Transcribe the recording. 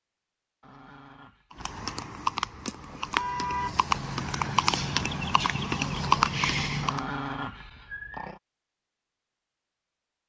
(no speech)